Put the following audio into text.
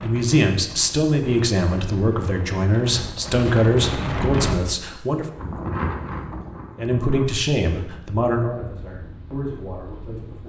In museums, still may be examined the work of their joiners, stonecutters, goldsmiths, and in putting to shame the modern art of design, stories of water were placed before